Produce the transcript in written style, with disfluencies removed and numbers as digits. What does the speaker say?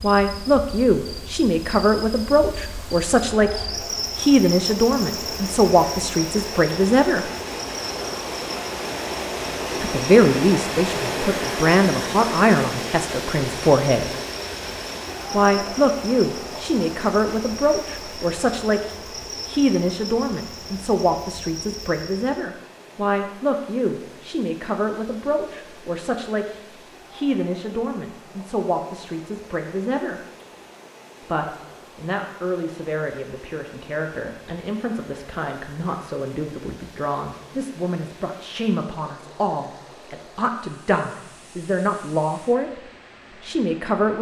Why, look you, she may cover it with a brooch, or such like heathenish adornment, and so walk the streets as brave as ever. At the very least, they should have put the brand of a hot iron on Hester Prynne's forehead. Why, look you, she may cover it with a brooch, or such like heathenish adornment, and so walk the streets as brave as ever. Why, look you, she may cover it with a brooch, or such like heathenish adornment, and so walk the streets as brave as ever. But in that early severity of the Puritan character, an inference of this kind could not so indubitably be drawn. This woman has brought shame upon us all, and ought to die. Is there not law for it? She may cover it with